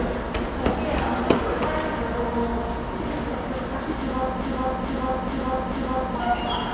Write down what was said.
(no speech)